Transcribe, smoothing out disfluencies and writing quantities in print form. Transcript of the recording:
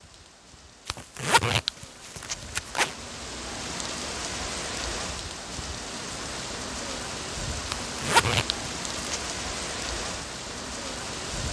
(no speech)